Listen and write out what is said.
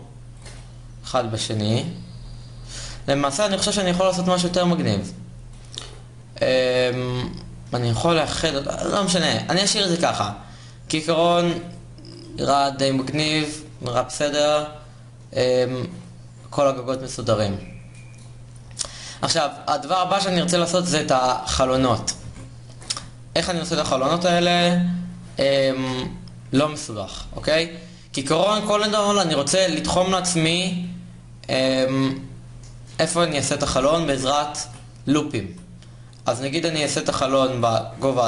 אחד בשני. למעשה אני חושב שאני יכול לעשות משהו יותר מגניב. אני יכול לאחד, לא משנה, אני אשאיר את זה ככה. כעיקרון נראה די מגניב, נראה בסדר, כל הגגות מסודרים. עכשיו, הדבר הבא שאני רוצה לעשות זה את החלונות. איך אני עושה את החלונות האלה? לא מסובך, אוקיי? כעיקרון כל דבר אני רוצה לתחום לעצמי איפה אני אעשה את החלון בעזרת לופים. אז נגיד אני אעשה את החלון בגובה